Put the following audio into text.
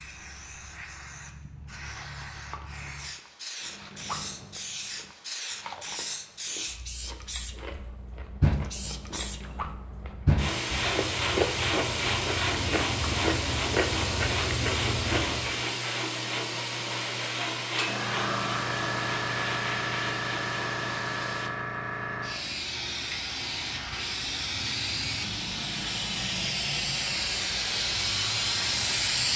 (no speech)